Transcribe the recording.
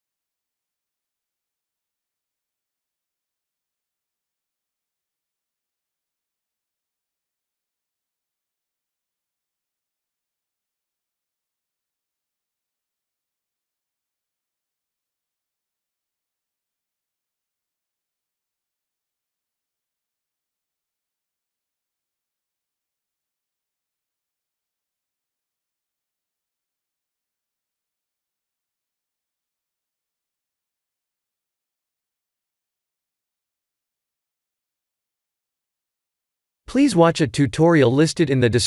Please watch a tutorial listed in the description.